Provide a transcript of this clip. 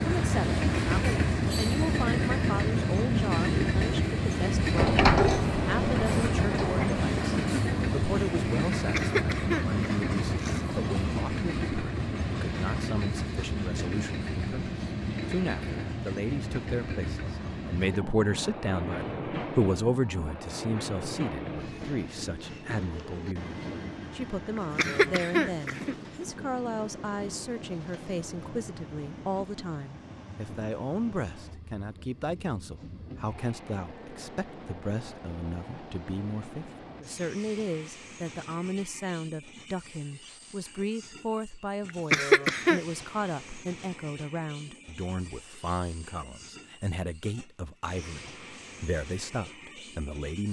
Come at 7, not later, and you will find my father's old jar replenished with the best broth, half a dozen churchward pipes. The porter was well satisfied with the money he would receive, but when he ought to have returned, could not summon sufficient resolution for the purpose. Soon after, the ladies took their places, and made the porter sit down by them, who was overjoyed to see himself seated with 3 such admirable beauties. She put them on, there and then, Miss Carlyle's eyes searching her face inquisitively all the time. If thy own breast cannot keep thy counsel, how canst thou expect the breast of another to be more faithful? Certain it is that the ominous sound of "duck him" was breathed forth by a voice, and it was caught up and echoed around. Adorned with fine columns, and had a gate of ivory. There they stopped, and the lady